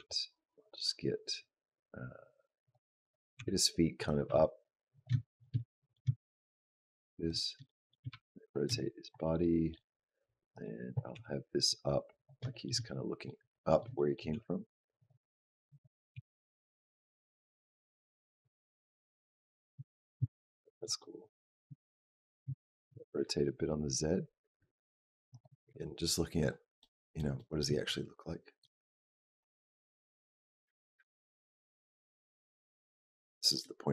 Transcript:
just get his feet kind of up. Rotate his body, and I'll have this up like he's kind of looking up where he came from. That's cool. Rotate a bit on the Z, and just looking at, you know, what does he actually look like? This is the point.